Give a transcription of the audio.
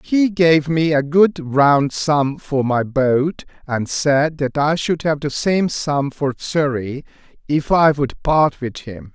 He gave me a good round sum for my boat and said that I should have the same sum for Surrey if I would part with him.